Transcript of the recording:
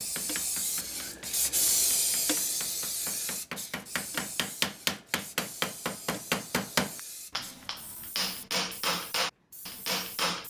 (no speech)